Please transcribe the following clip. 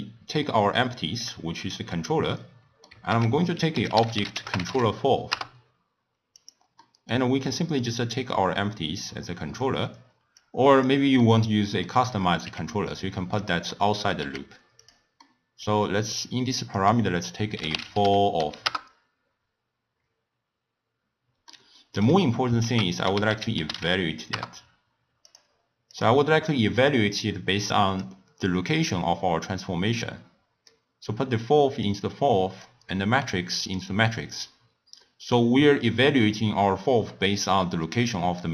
take our empties, which is a controller, and I'm going to take an object controller for, and we can simply just take our empties as a controller, or maybe you want to use a customized controller, so you can put that outside the loop. So let's, in this parameter, let's take a for of. The more important thing is I would like to evaluate that. So I would like to evaluate it based on the location of our transformation. So put the for into the for and the matrix into the matrix. So we're evaluating our for based on the location of the